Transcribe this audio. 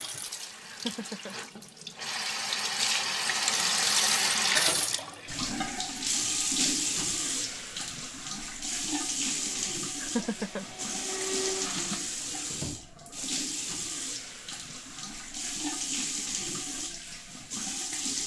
(no speech)